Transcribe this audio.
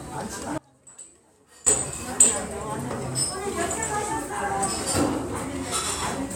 (no speech)